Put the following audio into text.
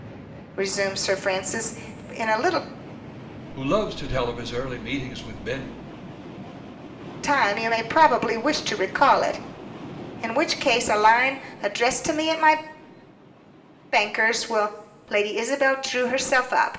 resumed Sir Francis, in a little... who loves to tell of his early meetings with Ben. Time you may probably wish to recall it, in which case a line addressed to me at my banker's will... Lady Isabel drew herself up.